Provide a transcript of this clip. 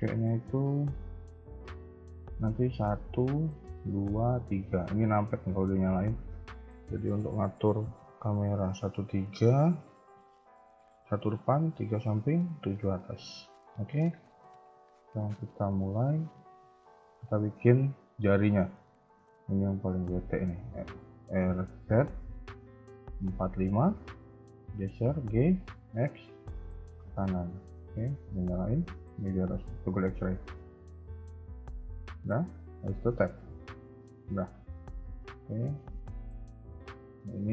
kayaknya itu nanti 1, 2, 3 ini numpad kalau udah nyalain. Jadi untuk ngatur kamera 1, 3, 1 depan, 3 samping, 7 atas. Oke, sekarang kita mulai, kita bikin jarinya. Ini yang paling bete ini, RZ 45, geser G, X ke kanan. Oke, nyalain ini biar toggle X-ray. Udah, habis itu tap. Udah. Oke, ini